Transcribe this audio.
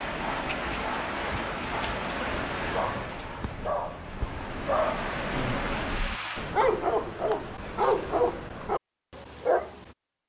(no speech)